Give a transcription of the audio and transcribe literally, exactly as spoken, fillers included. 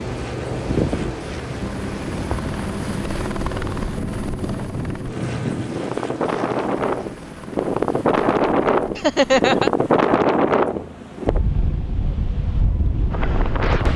(no speech)